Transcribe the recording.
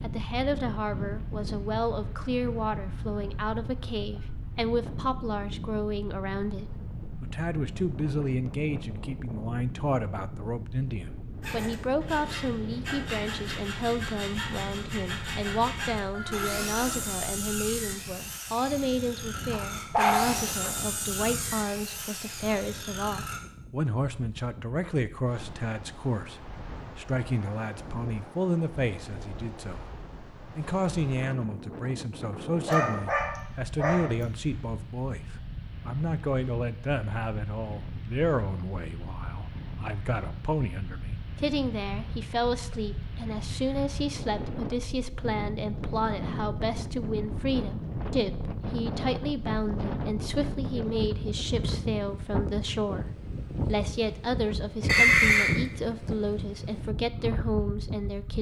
At the head of the harbor was a well of clear water flowing out of a cave, and with poplars growing around it. Tad was too busily engaged in keeping the line taut about the roped Indian. But he broke off some leafy branches and held them round him, and walked down to where Nausicaa and her maidens were. All the maidens were fair, but Nausicaa of the white arms was the fairest of all. One horseman shot directly across Tad's course, striking the lad's pony full in the face as he did so, and causing the animal to brace himself so suddenly as to nearly unseat both boys. I'm not going to let them have it all their own way while I've got a pony under me. Sitting there, he fell asleep, and as soon as he slept, Odysseus planned and plotted how best to win freedom. He tightly bound them, and swiftly he made his ships sail from the shore, lest yet others of his countrymen eat of the lotus and forget their homes and their